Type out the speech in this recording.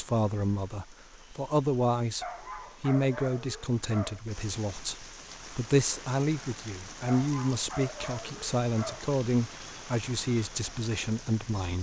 father and mother, for otherwise he may grow discontented with his lot. But this I leave with you, and you must speak or keep silent according as you see his disposition and mind.